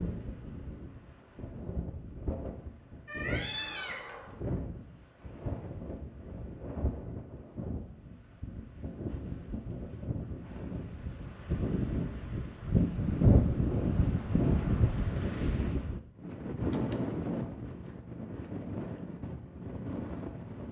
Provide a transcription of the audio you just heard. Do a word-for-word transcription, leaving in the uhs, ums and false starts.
(no speech)